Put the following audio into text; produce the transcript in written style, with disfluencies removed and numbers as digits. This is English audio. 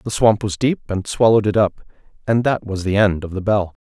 The swamp was deep and swallowed it up, and that was the end of the bell.